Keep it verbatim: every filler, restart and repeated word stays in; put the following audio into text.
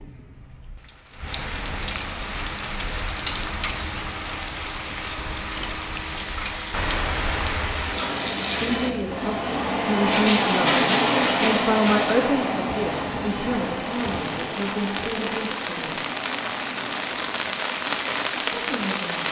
While my open ideas internal harmony has been